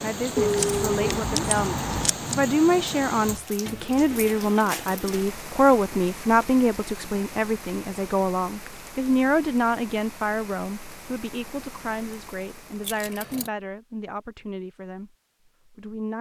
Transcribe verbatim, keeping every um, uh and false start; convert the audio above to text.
My business is to relate what befell me. If I do my share honestly, the candid reader will not, I believe, quarrel with me for not being able to explain everything as I go along. If Nero did not again fire Rome, he would be equal to crimes as great, and desire nothing better than the opportunity for them. Would we not